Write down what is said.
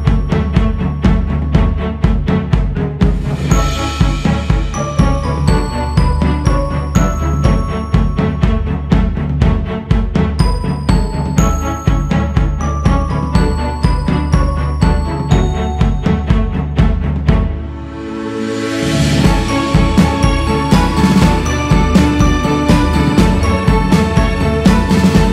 (no speech)